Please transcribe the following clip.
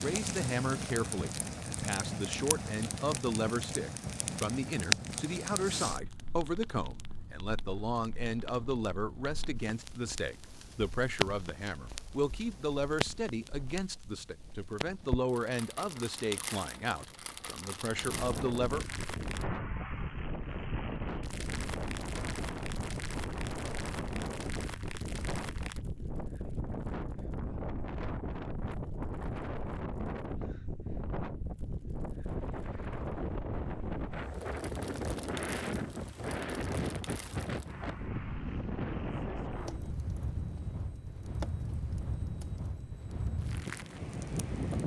Raise the hammer carefully and pass the short end of the lever stick from the inner to the outer side over the comb and let the long end of the lever rest against the stake. The pressure of the hammer will keep the lever steady against the stake to prevent the lower end of the stake flying out from the pressure of the lever.